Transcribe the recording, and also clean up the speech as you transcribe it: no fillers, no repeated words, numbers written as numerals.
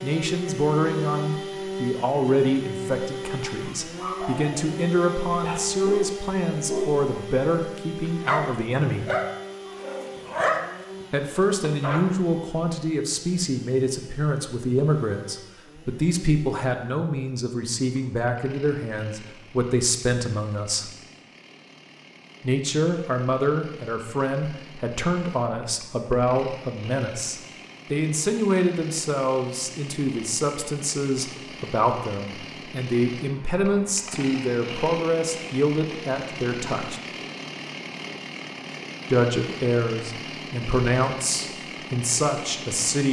Nations bordering on the already infected countries begin to enter upon serious plans for the better keeping out of the enemy. At first, an unusual quantity of specie made its appearance with the immigrants, but these people had no means of receiving back into their hands what they spent among us. Nature, our mother, and our friend had turned on us a brow of menace. They insinuated themselves into the substances about them, and the impediments to their progress yielded at their touch. Judge of errors, and pronounce in such a city